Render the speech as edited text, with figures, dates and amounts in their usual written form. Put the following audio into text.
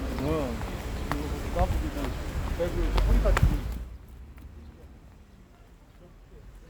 (no speech)